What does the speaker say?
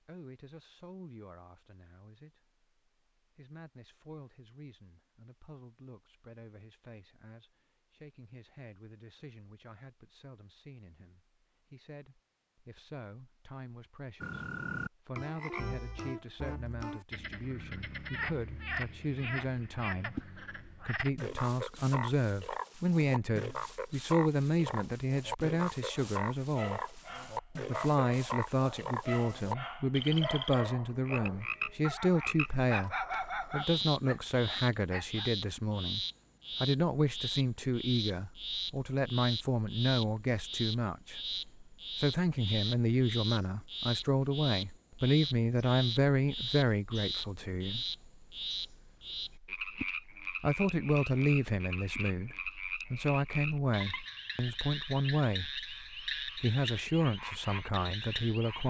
Oh, it is a soul you are after now, is it?" His madness foiled his reason, and a puzzled look spread over his face as, shaking his head with a decision which I had but seldom seen in him, he said, if so, time was precious, for now that he had achieved a certain amount of distribution, he could, by choosing his own time, complete the task unobserved. When we entered, we saw with amazement that he had spread out his sugar as of old. The flies, lethargic with the autumn, were beginning to buzz into the room. She is still too pale, but does not look so haggard as she did this morning. I did not wish to seem too eager, or to let my informant know or guess too much. So thanking him in the usual manner, I strolled away. Believe me that I am very, very grateful to you. I thought it well to leave him in this mood, and so I came away. Point one way. He has assurance of some kind that he will acquire